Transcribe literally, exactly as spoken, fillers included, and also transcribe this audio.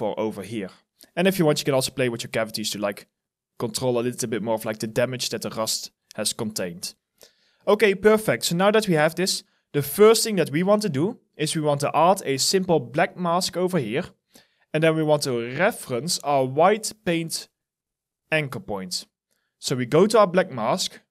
for over here. And if you want, you can also play with your cavities to like control a little bit more of like the damage that the rust has contained. Okay, perfect. So now that we have this, the first thing that we want to do is we want to add a simple black mask over here. And then we want to reference our white paint anchor point. So we go to our black mask,